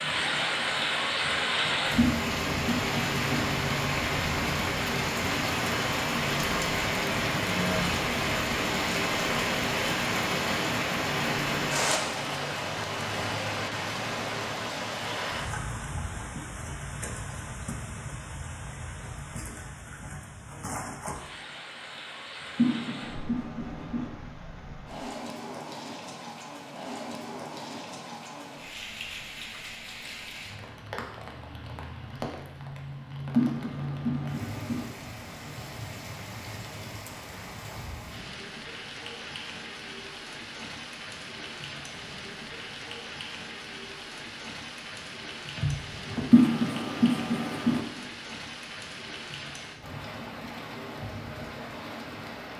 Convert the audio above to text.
(no speech)